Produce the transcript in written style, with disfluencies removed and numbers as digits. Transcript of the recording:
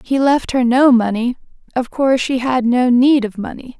He left her no money. Of course, she had no need of money.